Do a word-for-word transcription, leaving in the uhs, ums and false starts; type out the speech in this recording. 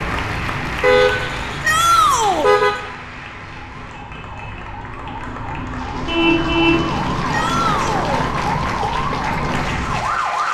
(no speech)